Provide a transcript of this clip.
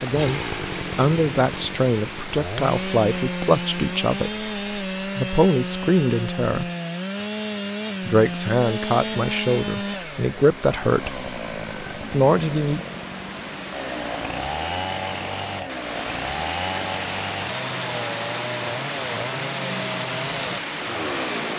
Again, under that strain of projectile flight, we clutched each other. The pony screamed in terror. Drake's hand caught my shoulder in a grip that hurt. Nor did he